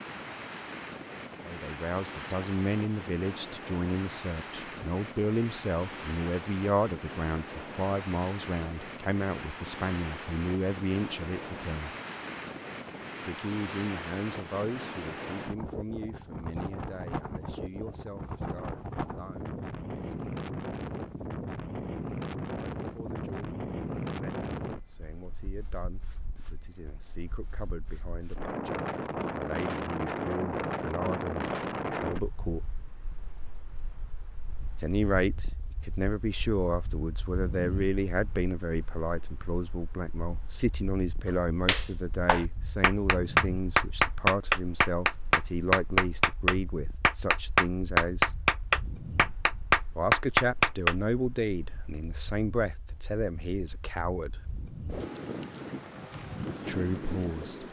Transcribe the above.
They roused a dozen men in the village to join in the search, and old Bill himself, who knew every yard of the ground for 5 miles round, came out with the Spaniard, who knew every inch of it for telling. Dickie is in the hands of those who will keep him from you for many a day, unless you yourself go alone and rescue him. The night before the duel, he wrote a letter, saying what he had done, put it in a secret cupboard behind a picture of the lady who was born in Arden, Talbot Court. At any rate, you could never be sure afterwards whether there really had been a very polite and plausible Blackmore, sitting on his pillow most of the day, saying all those things which the part of himself that he liked least agreed with, such things as to ask a chap to do a noble deed, and in the same breath to tell him he is a coward. True paused.